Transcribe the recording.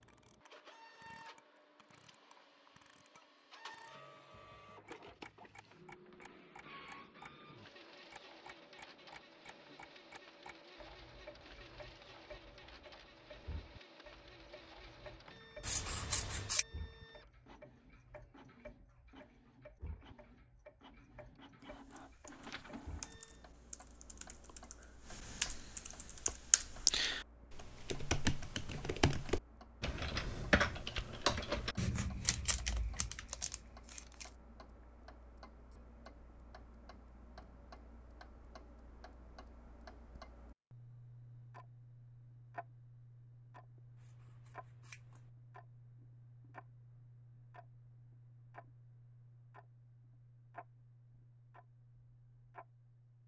(no speech)